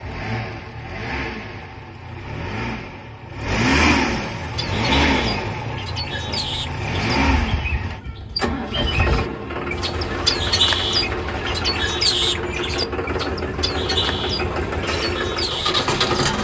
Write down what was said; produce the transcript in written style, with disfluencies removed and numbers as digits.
(no speech)